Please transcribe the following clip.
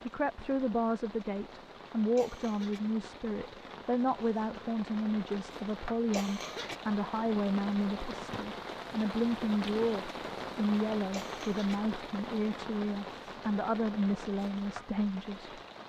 He crept through the bars of the gate, and walked on with new spirit, though not without haunting images of Apollyon, and a highwayman with a pistol, and a blinking dwarf in yellow with a mouth from ear to ear, and other miscellaneous dangers.